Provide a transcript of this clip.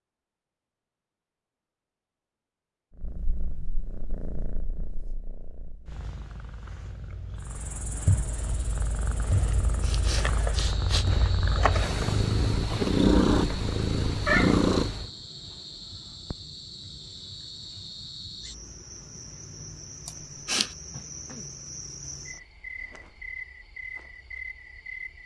(no speech)